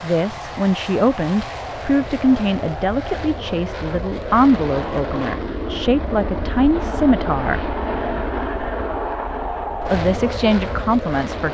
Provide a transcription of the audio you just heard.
This, when she opened, proved to contain a delicately chased little envelope opener, shaped like a tiny scimitar. This exchange of compliments for